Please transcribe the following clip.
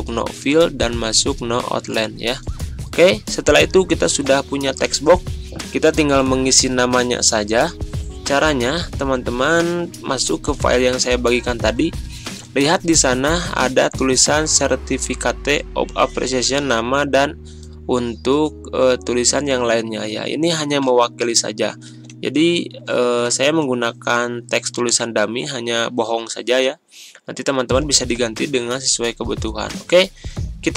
no fill dan masuk no outline ya. Oke, setelah itu kita sudah punya text box, kita tinggal mengisi namanya saja. Caranya teman-teman masuk ke file yang saya bagikan tadi. Lihat di sana ada tulisan Certificate of Appreciation nama dan untuk tulisan yang lainnya ya. Ini hanya mewakili saja. Jadi saya menggunakan teks tulisan dummy, hanya bohong saja ya. Nanti teman-teman bisa diganti dengan sesuai kebutuhan. Oke, kita